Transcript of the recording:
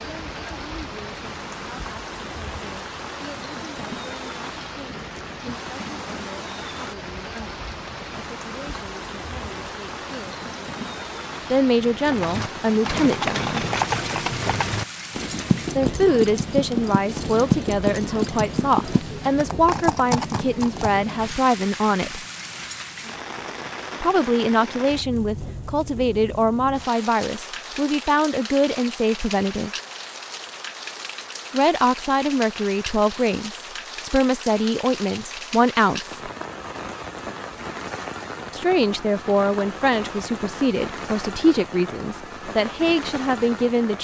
can suddenly end in trouble in your own. A situation which entails great fear for the future. Then Major General and Lieutenant General. Their food is fish and rice boiled together until quite soft, and Miss Walker finds the kitten's bread has thriven on it. Probably inoculation with cultivated or modified virus will be found a good and safe preventative. Red oxide of mercury 12 grains. Spermaceti ointment 1 ounce. Strange, therefore, when French was superseded, for strategic reasons, that Haig should have been given the